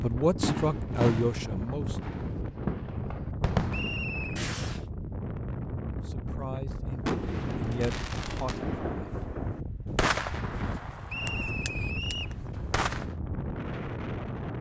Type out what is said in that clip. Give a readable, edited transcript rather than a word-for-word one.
But what struck Alyosha most surprised, intrigued, and yet caught his eye.